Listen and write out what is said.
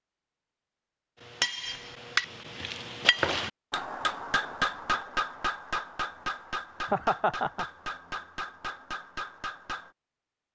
(no speech)